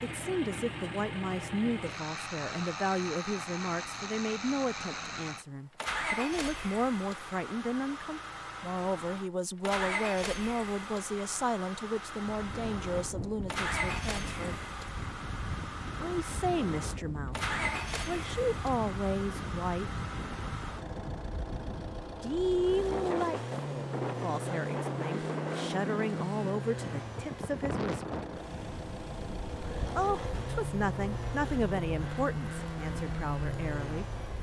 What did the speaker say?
It seemed as if the white mice knew the phosphor and the value of his remarks, for they made no attempt to answer him, but only looked more and more frightened and uncomfortable. Moreover, he was well aware that Norwood was the asylum to which the more dangerous of lunatics were transferred. I say, Mr. Mouse, was you always white? Delightful, Falsehair exclaimed, shuddering all over to the tips of his whiskers. Oh, 'twas nothing of any importance, answered Prowler airily.